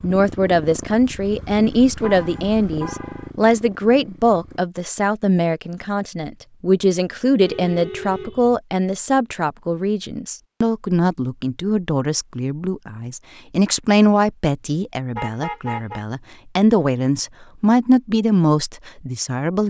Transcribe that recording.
Northward of this country and eastward of the Andes lies the great bulk of the South American continent, which is included in the tropical and the subtropical regions. Randall could not look into her daughter's clear blue eyes and explain why Betty, Arabella, Clarabella, and the Whalens might not be the most desirable